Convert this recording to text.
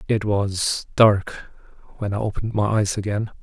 It was dark when I opened my eyes again.